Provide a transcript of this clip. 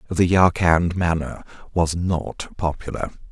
The Yarkand manner was not popular.